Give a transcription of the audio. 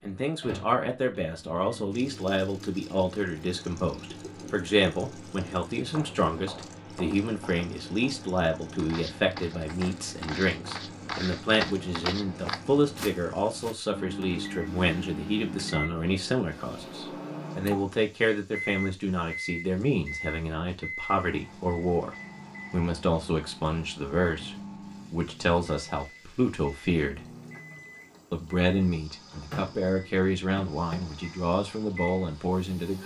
And things which are at their best are also least liable to be altered or discomposed. For example, when healthiest and strongest, the human frame is least liable to be affected by meats and drinks, and the plant which is in the fullest vigor also suffers least from winds or the heat of the sun or any similar causes. And they will take care that their families do not exceed their means, having an eye to poverty or war. We must also expunge the verse, which tells us how Pluto feared. Of bread and meat, and the cupbearer carries round wine, which he draws from the bowl and pours into the